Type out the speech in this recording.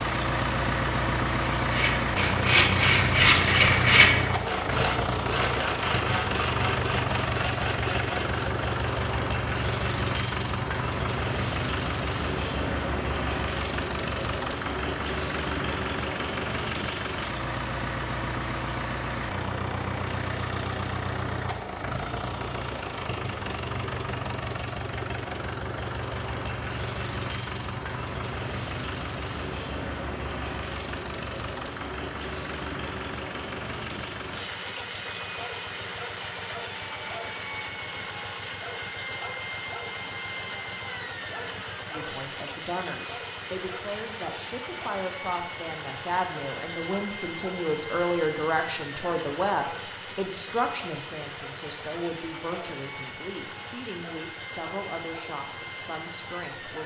Of the gunners. They declared that should the fire cross Van Ness Avenue and the wind continue its earlier direction toward the west, the destruction of San Francisco would be virtually complete. Deating leaked several other shots of some strength